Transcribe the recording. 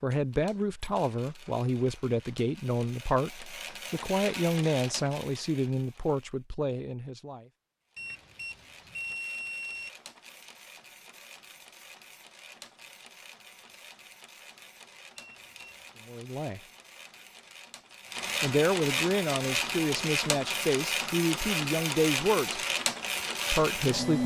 For had Bad Rufe Tolliver, while he whispered at the gate, known the part, the quiet young man silently seated in the porch would play in his life. The word lay. And there, with a grin on his curious mismatched face, he repeated young Dave's words. Part his sleepy